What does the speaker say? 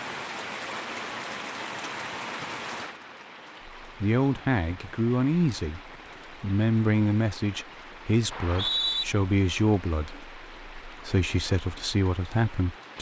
The old hag grew uneasy, remembering the message, "His blood shall be as your blood," so she set off to see what had happened.